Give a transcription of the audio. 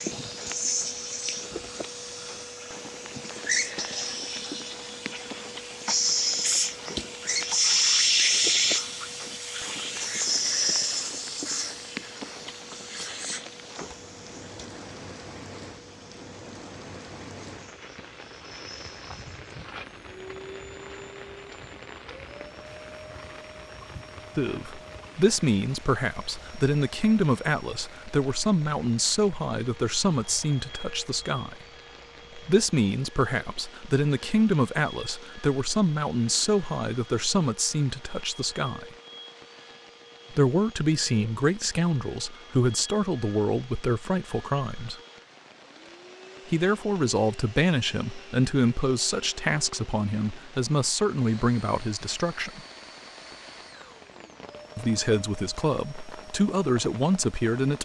This means, perhaps, that in the kingdom of Atlas there were some mountains so high that their summits seemed to touch the sky. This means, perhaps, that in the kingdom of Atlas there were some mountains so high that their summits seemed to touch the sky. There were to be seen great scoundrels who had startled the world with their frightful crimes. He therefore resolved to banish him and to impose such tasks upon him as must certainly bring about his destruction. These heads with his club, 2 others at once appeared in its